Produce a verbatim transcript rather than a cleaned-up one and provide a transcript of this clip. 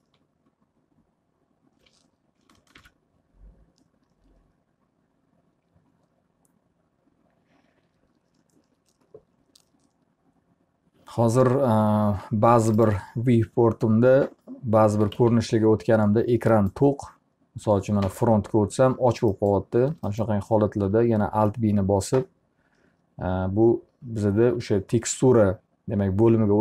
Hozir ba'zi bir viewportimda, ba'zi bir ko'rinishlarga o'tganimda ekran to'q. Misol uchun mana frontga o'tsam, ochiq bo'lib qolyapti. Mana shunaqangi holatlarda yana Alt B ni bosib, bu bizda o'sha tekstura, demak, bo'limiga